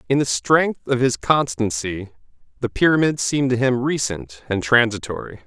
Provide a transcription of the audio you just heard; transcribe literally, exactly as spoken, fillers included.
In the strength of his constancy, the pyramids seemed to him recent and transitory.